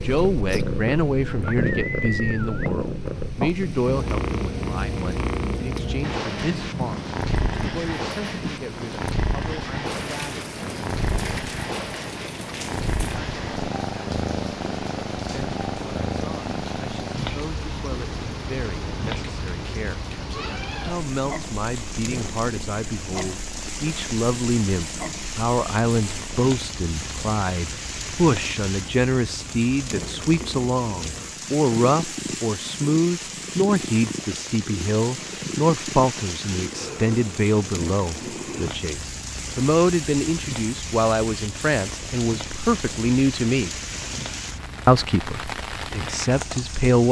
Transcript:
Joe Wegg ran away from here to get busy in the world. Major Doyle helped him with my money in exchange for this farm. The employer attempted to get rid of other I suppose the toilet is very necessary care. How melts my beating heart as I behold each lovely nymph, our island's boast and pride, push on the generous steed that sweeps along, or rough or smooth, nor heeds the steepy hill, nor falters in the extended vale below the chase. The mode had been introduced while I was in France and was perfectly new to me. Housekeeper, accept his pale